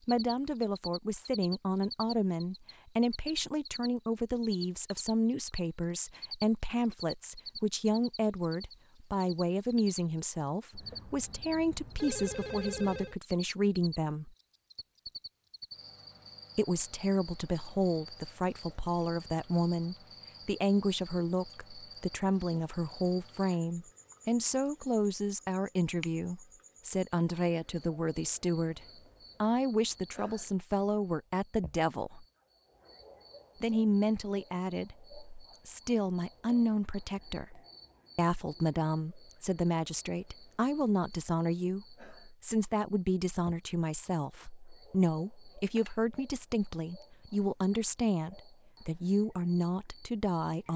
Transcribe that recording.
Madame de Villefort was sitting on an ottoman, and impatiently turning over the leaves of some newspapers and pamphlets which young Edward, by way of amusing himself, was tearing to pieces before his mother could finish reading them. It was terrible to behold the frightful pallor of that woman, the anguish of her look, the trembling of her whole frame. "And so closes our interview," said Andrea to the worthy steward. "I wish the troublesome fellow were at the devil." Then he mentally added, "Still my unknown protector." "Baffled, madame," said the magistrate, "I will not dishonor you, since that would be dishonor to myself. No, if you have heard me distinctly, you will understand that you are not to die